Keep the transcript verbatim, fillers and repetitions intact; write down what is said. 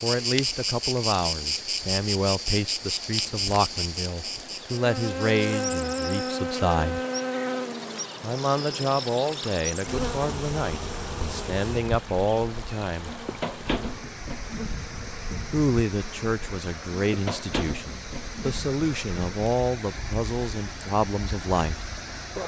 For at least a couple of hours Samuel paced the streets of Lockmanville to let his rage and grief subside. "I'm on the job all day and a good part of the night, and standing up all the time." Truly the church was a great institution, the solution of all the puzzles and problems of life.